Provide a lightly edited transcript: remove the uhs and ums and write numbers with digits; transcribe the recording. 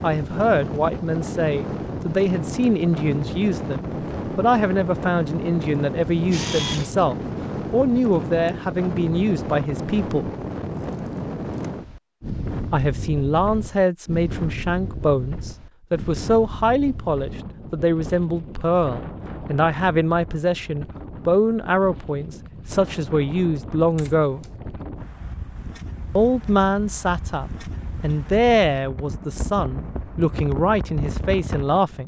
I have heard white men say that they had seen Indians use them, but I have never found an Indian that ever used them himself, or knew of their having been used by his people. I have seen lance heads made from shank bones, that were so highly polished that they resembled pearl, and I have in my possession bone arrow points such as were used long ago. The old man sat up, and there was the sun looking right in his face and laughing.